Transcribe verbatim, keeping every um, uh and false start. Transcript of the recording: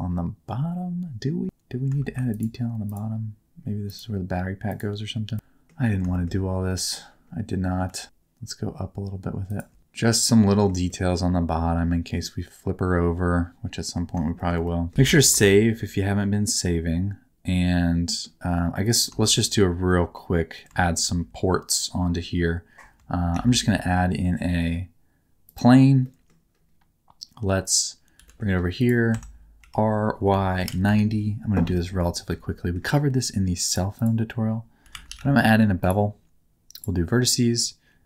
on the bottom. Do we? Do we need to add a detail on the bottom? Maybe this is where the battery pack goes or something. I didn't want to do all this. I did not. Let's go up a little bit with it. Just some little details on the bottom in case we flip her over, which at some point we probably will. Make sure to save if you haven't been saving. And uh, I guess let's just do a real quick, add some ports onto here. Uh, I'm just going to add in a plane. Let's bring it over here. R Y ninety. I'm going to do this relatively quickly. We covered this in the cell phone tutorial. But I'm going to add in a bevel. We'll do vertices.